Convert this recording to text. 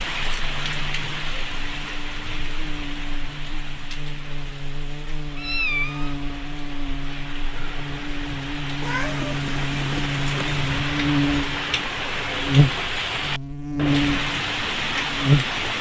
(no speech)